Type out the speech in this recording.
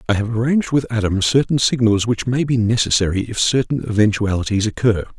I have arranged with Adam certain signals which may be necessary if certain eventualities occur.